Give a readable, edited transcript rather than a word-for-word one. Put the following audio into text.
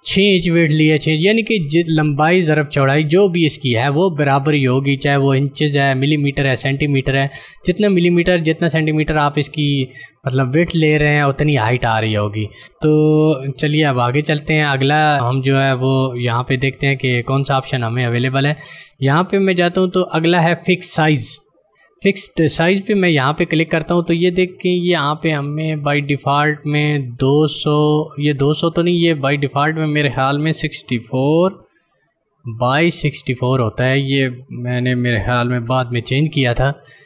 6 inch wait लिए 6, यानी कि लंबाई ज़रब चौड़ाई जो भी इसकी है वो बराबर ही होगी, चाहे वो इंचज़ है, मिलीमीटर है, सेंटीमीटर है। जितना मिलीमीटर जितना सेंटीमीटर आप इसकी मतलब वेट ले रहे हैं उतनी हाइट आ रही होगी। तो चलिए अब आगे चलते हैं। अगला हम जो है वो यहाँ पे देखते हैं कि कौन सा ऑप्शन हमें अवेलेबल है। यहाँ पे मैं जाता हूँ तो अगला है फिक्स साइज़। फिक्स्ड साइज़ पे मैं यहाँ पे क्लिक करता हूँ तो ये देख के यहाँ पे हमें बाय डिफ़ॉल्ट में 200, ये 200 तो नहीं, ये बाय डिफ़ॉल्ट में मेरे ख्याल में 64 बाय 64 होता है। ये मैंने मेरे ख्याल में बाद में चेंज किया था।